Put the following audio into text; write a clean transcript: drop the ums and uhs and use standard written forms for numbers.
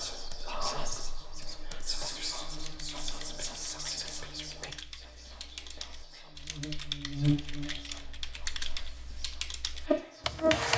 (no speech)